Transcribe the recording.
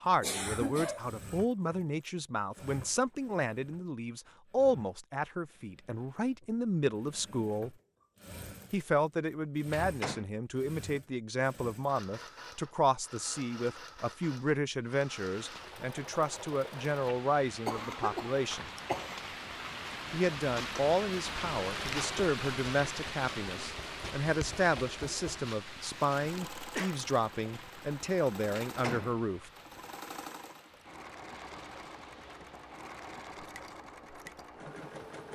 Hardly were the words out of Old Mother Nature's mouth when something landed in the leaves almost at her feet and right in the middle of school. He felt that it would be madness in him to imitate the example of Monmouth, to cross the sea with a few British adventurers, and to trust to a general rising of the population. He had done all in his power to disturb her domestic happiness, and had established a system of spying, eavesdropping, and tale-bearing under her roof.